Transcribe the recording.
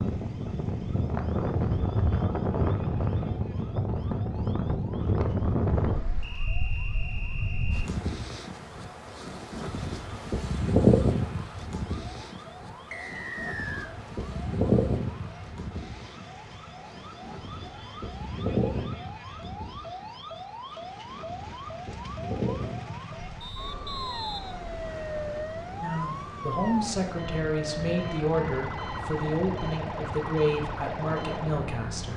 The Home Secretaries made the order for the opening of the grave at Market Milcaster.